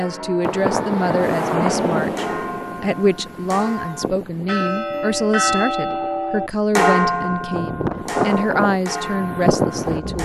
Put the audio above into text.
as to address the mother as Miss March, at which long unspoken name Ursula started. Her color went and came, and her eyes turned restlessly to